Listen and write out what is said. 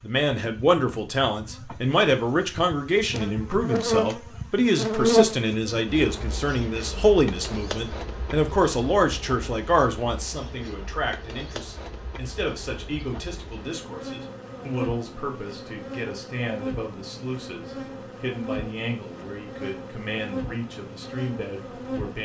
The man had wonderful talents, and might have a rich congregation and improve himself, but he is persistent in his ideas concerning this holiness movement, and of course a large church like ours wants something to attract and interest instead of such egotistical discourses. Whittle's purpose to get a stand above the sluices, hidden by the angle where he could command the reach of the stream bed, were